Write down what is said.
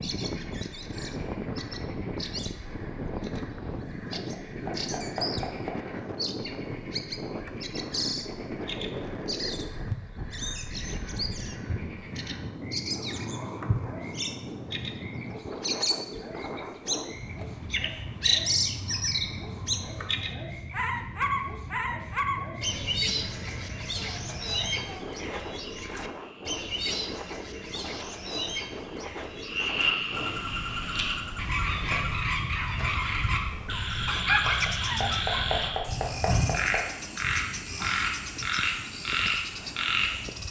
(no speech)